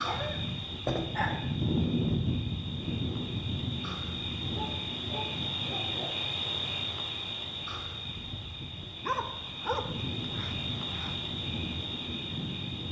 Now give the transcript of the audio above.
(no speech)